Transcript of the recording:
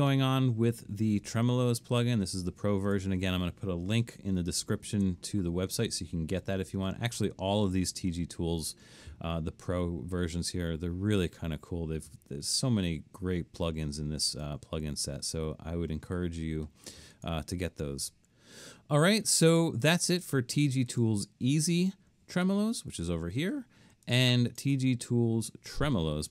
going on with the Tremolos plugin. This is the pro version. Again, I'm going to put a link in the description to the website so you can get that if you want. Actually, all of these TG tools, the pro versions here, they're really kind of cool. There's so many great plugins in this plugin set, so I would encourage you to get those. All right, so that's it for TG Tools Easy Tremolos, which is over here, and TG Tools Tremolos